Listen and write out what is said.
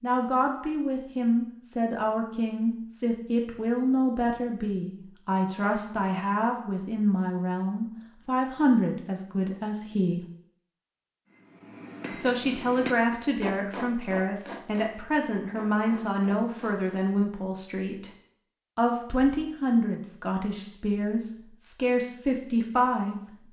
"Now God be with him," said our king, "Sith it will no better be. I trust I have within my realm 500 as good as he." So she telegraphed to Derrick from Paris, and at present her mind saw no further than Wimpole Street. Of 20,000 Scottish spears, scarce 55